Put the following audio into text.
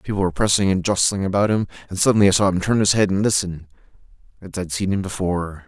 People were pressing and jostling about him, and suddenly I saw him turn his head and listen, as I'd seen him before.